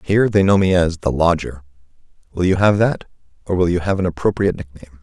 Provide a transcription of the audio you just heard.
Here they know me as the Lodger. Will you have that, or will you have an appropriate nickname?